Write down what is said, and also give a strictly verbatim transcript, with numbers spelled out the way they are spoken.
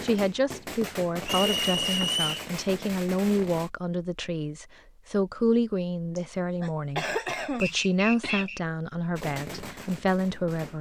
She had just before thought of dressing herself and taking a lonely walk under the trees, so coolly green this early morning, but she now sat down on her bed and fell into a reverie.